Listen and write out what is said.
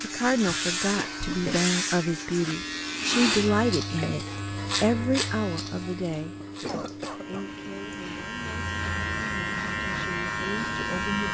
The cardinal forgot to be vain of his beauty. She delighted in it every hour of the day. She refused to open her